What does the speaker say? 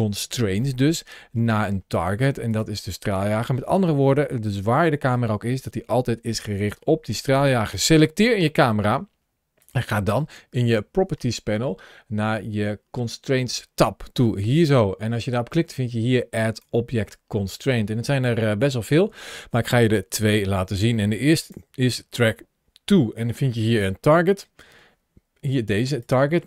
constraints dus naar een target. En dat is de straaljager. Met andere woorden, dus waar je de camera ook is, dat die altijd is gericht op die straaljager. Selecteer in je camera. En ga dan in je Properties panel naar je Constraints tab toe, hier zo. En als je daarop klikt, vind je hier Add Object Constraint. En het zijn er best wel veel, maar ik ga je er 2 laten zien. En de eerste is Track 2. En dan vind je hier een target. Hier deze target.